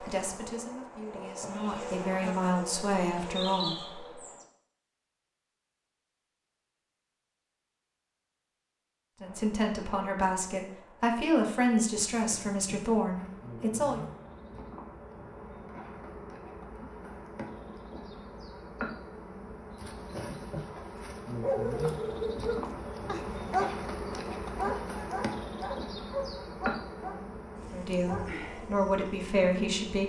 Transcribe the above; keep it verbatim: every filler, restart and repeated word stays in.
Despotism of beauty is not a very mild sway after all. Intent upon her basket. I feel a friend's distress for Mister Thorne. It's all... Deal. Nor would it be fair he should be